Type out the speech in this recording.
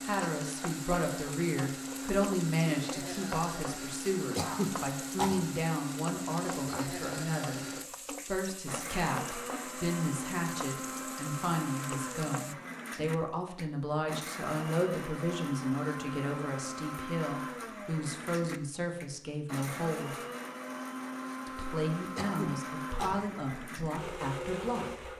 Hatteras, who brought up the rear, could only manage to keep off his pursuers by flinging down one article after another. First his cap, then his hatchet, and finally his gun. They were often obliged to unload the provisions in order to get over a steep hill, whose frozen surface gave no hold. Plaguey animals would pile up block after block,